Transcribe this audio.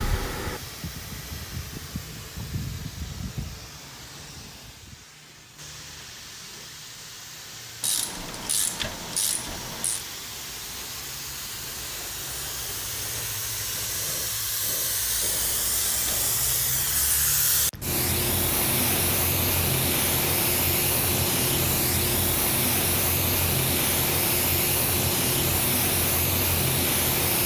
(no speech)